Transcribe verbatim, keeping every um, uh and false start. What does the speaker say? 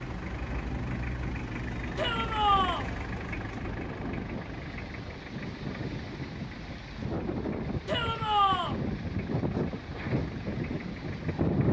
Kill them all! Kill them all!